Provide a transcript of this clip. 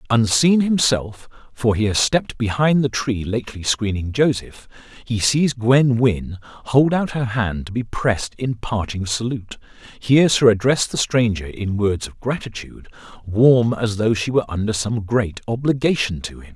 Unseen himself, for he has stepped behind the tree lately screening Joseph, he sees Gwen Wynne hold out her hand to be pressed in parting salute, hears her address the stranger in words of gratitude, warm as though she were under some great obligation to him.